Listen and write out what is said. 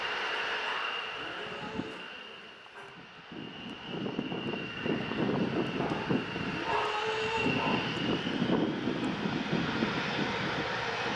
(no speech)